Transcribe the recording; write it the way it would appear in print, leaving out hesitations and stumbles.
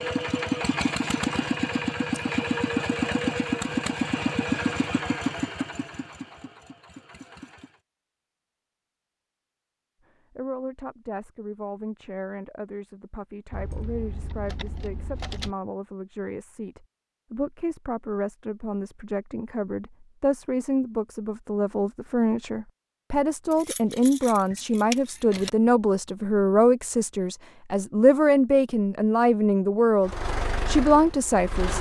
A roller-top desk, a revolving chair, and others of the puffy type already described as the accepted model of a luxurious seat. A bookcase proper rested upon this projecting cupboard, thus raising the books above the level of the furniture. Pedestaled and in bronze, she might have stood with the noblest of her heroic sisters, as liver and bacon enlivening the world. She belonged to Cyphers,